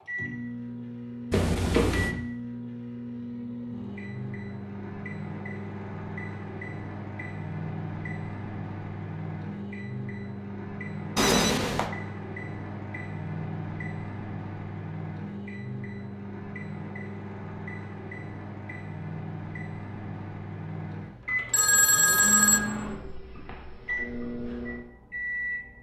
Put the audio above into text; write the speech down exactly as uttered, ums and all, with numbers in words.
(no speech)